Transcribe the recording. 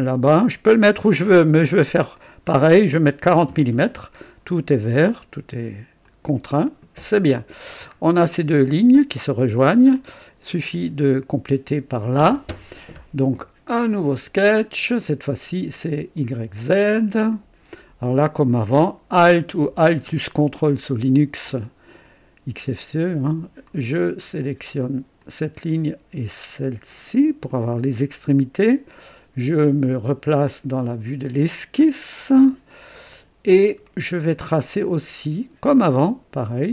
Là-bas, je peux le mettre où je veux, mais je vais faire pareil, je vais mettre 40 mm. Tout est vert, tout est contraint, c'est bien. On a ces deux lignes qui se rejoignent, il suffit de compléter par là. Donc, un nouveau sketch, cette fois-ci c'est YZ. Alors là, comme avant, Alt ou Alt plus Ctrl sur Linux, XFCE, hein, je sélectionne cette ligne et celle-ci pour avoir les extrémités. Je me replace dans la vue de l'esquisse et je vais tracer aussi, comme avant, pareil.